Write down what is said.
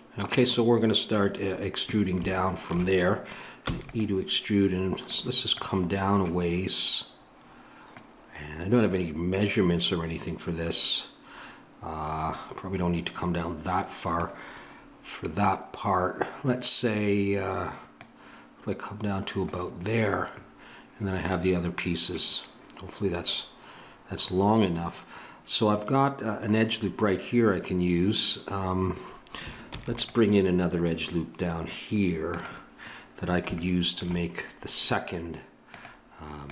Okay, so we're going to start extruding down from there. Need to extrude, and let's just come down a ways. And I don't have any measurements or anything for this. Probably don't need to come down that far for that part. Let's say if I come down to about there, and then I have the other pieces. Hopefully that's long enough. So I've got an edge loop right here I can use. Let's bring in another edge loop down here that I could use to make the second